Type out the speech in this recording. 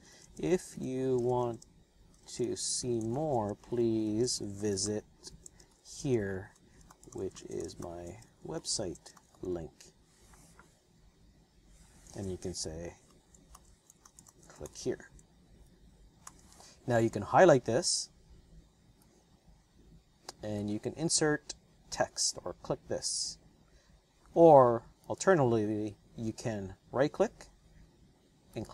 If you want to see more, please visit here, which is my website link. And you can say, click here. Now you can highlight this, and you can insert text, or click this. Or alternatively, you can right click